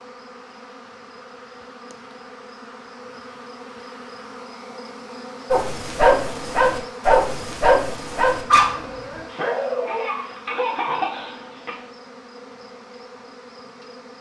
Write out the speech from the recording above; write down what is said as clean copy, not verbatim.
(no speech)